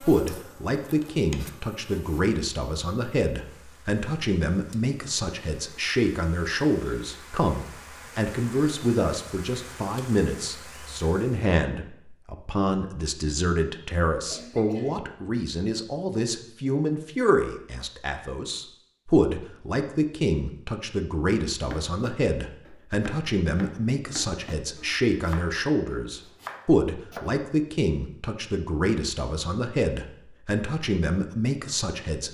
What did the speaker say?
would, like the king, touch the greatest of us on the head, and touching them make such heads shake on their shoulders, come and converse with us for just 5 minutes, sword in hand, upon this deserted terrace. For what reason is all this fume and fury? Asked Athos. Would, like the king, touch the greatest of us on the head, and touching them make such heads shake on their shoulders. Would, like the king, touch the greatest of us on the head, and touching them make such heads